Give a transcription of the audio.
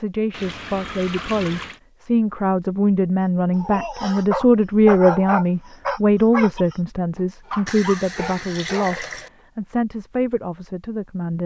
sagacious fought Lady Polly, seeing crowds of wounded men running back and the disordered rear of the army, weighed all the circumstances, concluded that the battle was lost, and sent his favourite officer to the commander